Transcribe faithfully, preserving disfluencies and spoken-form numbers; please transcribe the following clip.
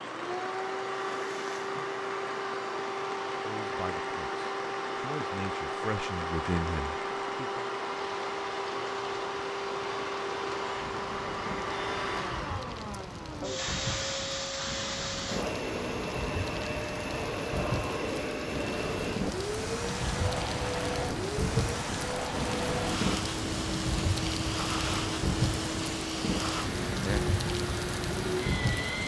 By the cliffs, Troy's nature freshened within him.